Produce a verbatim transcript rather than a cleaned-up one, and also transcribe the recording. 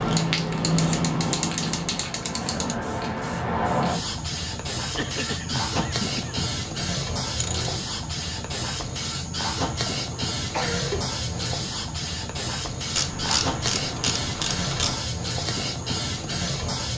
(no speech)